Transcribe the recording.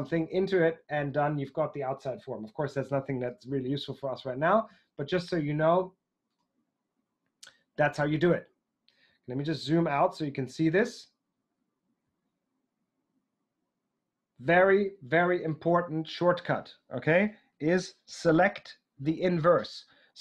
something into it, and done. You've got the outside form. Of course, that's nothing that's really useful for us right now, but just so you know, that's how you do it. Let me just zoom out so you can see this. Very, very important shortcut, okay, is select the inverse.